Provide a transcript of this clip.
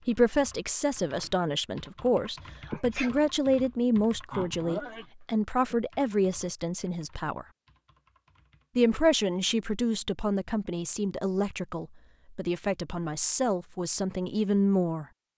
He professed excessive astonishment, of course, but congratulated me most cordially and proffered every assistance in his power. The impression she produced upon the company seemed electrical, but the effect upon myself was something even more.